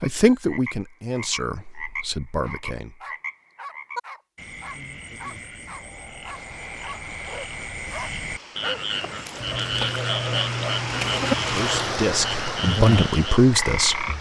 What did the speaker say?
"I think that we can answer," said Barbicane. First disc abundantly proves this.